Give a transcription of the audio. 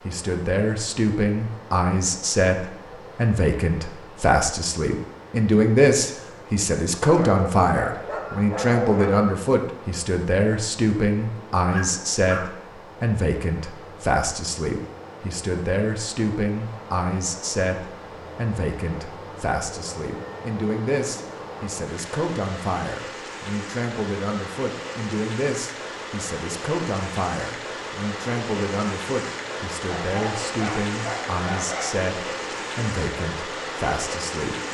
He stood there, stooping, eyes set and vacant, fast asleep. In doing this, he set his coat on fire. When he trampled it underfoot, he stood there, stooping, eyes set and vacant, fast asleep. He stood there, stooping, eyes set and vacant, fast asleep. In doing this, he set his coat on fire. When he trampled it underfoot. In doing this, he set his coat on fire. When he trampled it underfoot, he stood there, stooping, eyes set and vacant, fast asleep.